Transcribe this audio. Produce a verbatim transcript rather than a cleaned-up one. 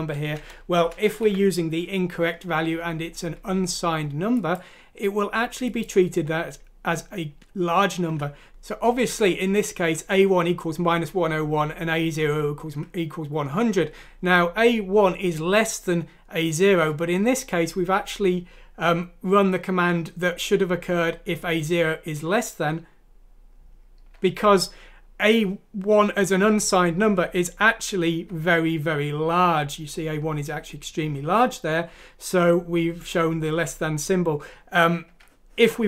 number here. Well, if we're using the incorrect value and it's an unsigned number, it will actually be treated as, as a large number. So obviously in this case A one equals minus one hundred one and A zero equals, equals one hundred. Now A one is less than A zero, but in this case we've actually um, run the command that should have occurred if A zero is less than, because A one as an unsigned number is actually very, very large. You see A one is actually extremely large there, so we've shown the less than symbol. Um, if we